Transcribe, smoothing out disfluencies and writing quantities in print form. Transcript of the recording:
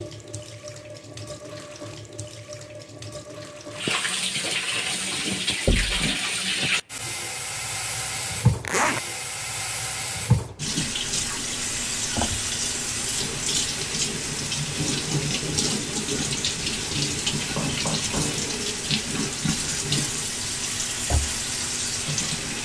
(no speech)